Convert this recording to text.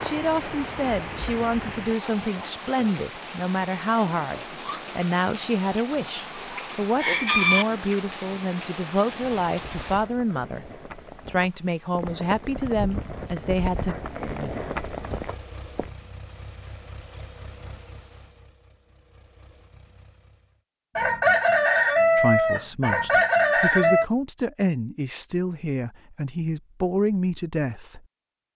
She'd often said she wanted to do something splendid, no matter how hard, and now she had her wish, for what could be more beautiful than to devote her life to father and mother, trying to make home as happy to them as they had to her. Trifle smudged, because the Comte de N is still here, and he is boring me to death.